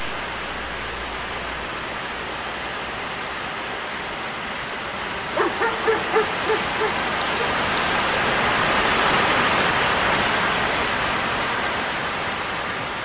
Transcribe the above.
(no speech)